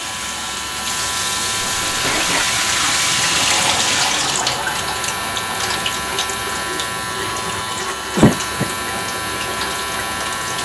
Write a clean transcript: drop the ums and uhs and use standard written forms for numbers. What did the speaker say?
(no speech)